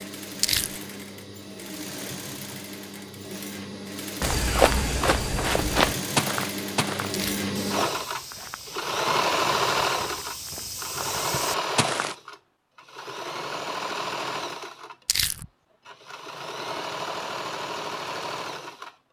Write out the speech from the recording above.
(no speech)